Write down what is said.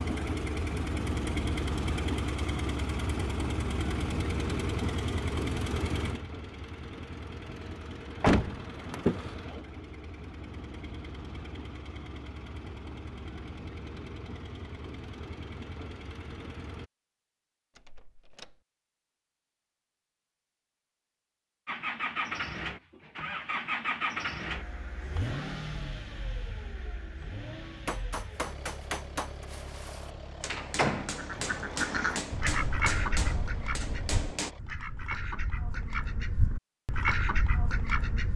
(no speech)